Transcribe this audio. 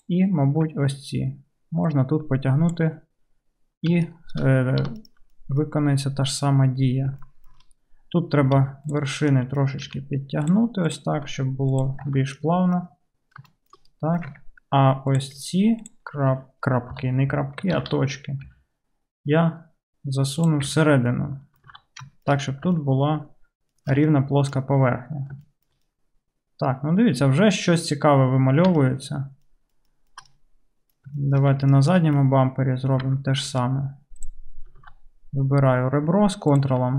І, мабуть, ось ці. Можна тут потягнути і виконається та ж сама дія. Тут треба вершини трошечки підтягнути, ось так, щоб було більш плавно. Так. А ось ці крапки, не крапки, а точки, я засуну всередину. Так, щоб тут була рівна плоска поверхня. Так, ну дивіться, вже щось цікаве вимальовується. Давайте на задньому бампері зробимо те ж саме. Вибираю ребро з контролом.